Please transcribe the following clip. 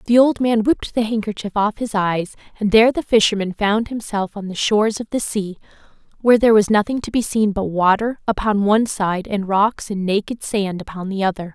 The old man whipped the handkerchief off his eyes, and there the fisherman found himself on the shores of the sea, where there was nothing to be seen but water upon one side and rocks and naked sand upon the other.